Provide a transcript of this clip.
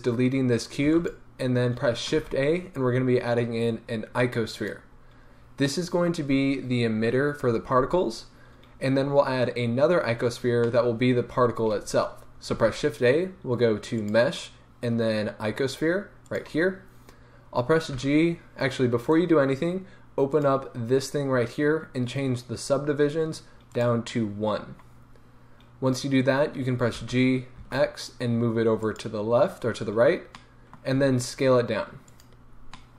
deleting this cube, and then press Shift A, and we're going to be adding in an icosphere. This is going to be the emitter for the particles, and then we'll add another icosphere that will be the particle itself. So press Shift A, we'll go to Mesh, and then Icosphere right here. I'll press G. Actually, before you do anything, open up this thing right here and change the subdivisions down to 1. Once you do that, you can press G, X, and move it over to the left or to the right, and then scale it down.